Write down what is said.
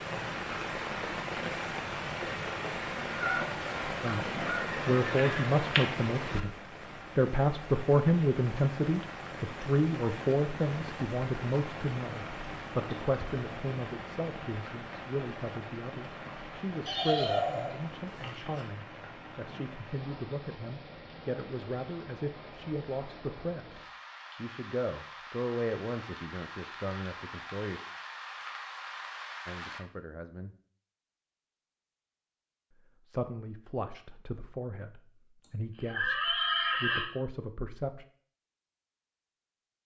The report must make the most of it. There passed before him with intensity the 3 or 4 things he wanted most to know, but the question that came of itself to his lips really covered the others. She was frail and ancient and charming, as she continued to look at him, yet it was rather as if she had lost the thread. You should go. Go away at once if you don't feel strong enough to control yourself. Trying to comfort her husband. Suddenly flushed to the forehead, and he gasped with the force of a perception